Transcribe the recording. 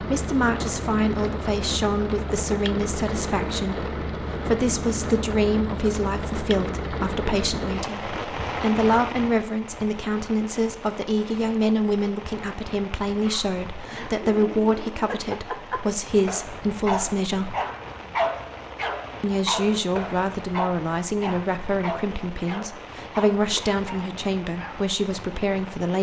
Mr. Martyr's fine old face shone with the serenest satisfaction, for this was the dream of his life fulfilled after patient waiting, and the love and reverence in the countenances of the eager young men and women looking up at him plainly showed that the reward he coveted was his in fullest measure. As usual, rather demoralising in a wrapper and crimping pins, having rushed down from her chamber, where she was preparing for the